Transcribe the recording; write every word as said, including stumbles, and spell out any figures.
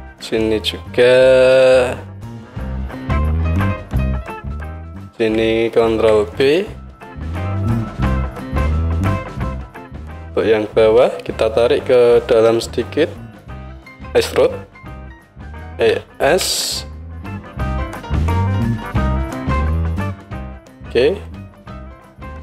Chinni Chukka, Chinni kontrol B. Untuk yang bawah kita tarik ke dalam sedikit, extrude E S. Oke.